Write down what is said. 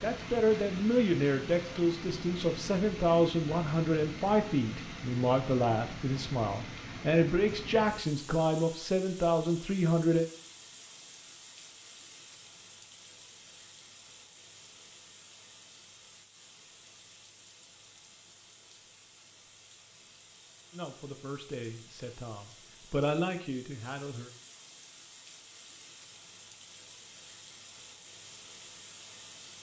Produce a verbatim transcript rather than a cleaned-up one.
That's better than millionaire Dexter's distance of seven thousand one hundred five feet, remarked the lad, with a smile. And it breaks Jackson's climb of seven thousand three hundred. No, for the first day, said Tom. But I'd like you to handle her.